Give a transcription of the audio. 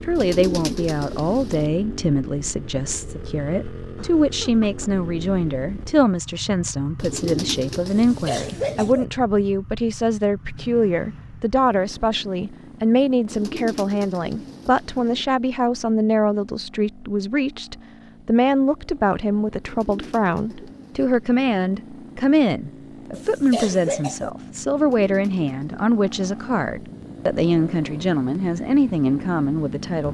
Surely they won't be out all day, timidly suggests the curate, to which she makes no rejoinder, till Mr. Shenstone puts it in the shape of an inquiry. I wouldn't trouble you, but he says they're peculiar, the daughter especially, and may need some careful handling. But when the shabby house on the narrow little street was reached, the man looked about him with a troubled frown. To her command, "Come in," a footman presents himself, silver waiter in hand, on which is a card. That the young country gentleman has anything in common with the title